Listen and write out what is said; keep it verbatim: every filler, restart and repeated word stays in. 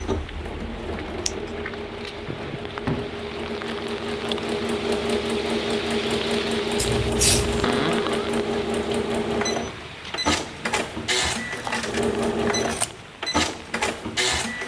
(no speech)